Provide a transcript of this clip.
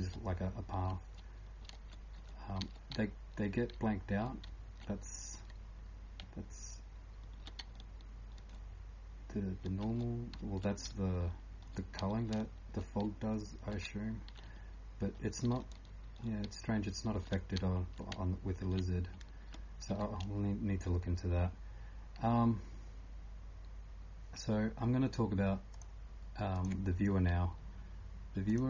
like a path. They get blanked out. That's the normal. Well, that's the culling that the fog does, I assume. But it's not. Yeah, it's strange. It's not affected with the lizard. So I'll need to look into that. So I'm going to talk about the viewer now. The viewer